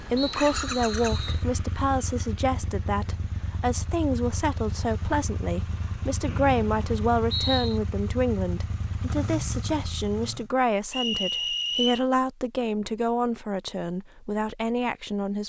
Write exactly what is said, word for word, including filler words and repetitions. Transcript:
In the course of their walk Mr. Palliser suggested that, as things were settled so pleasantly, Mr. Grey might as well return with them to England; and to this suggestion Mr. Grey assented. He had allowed the game to go on for a turn without any action on his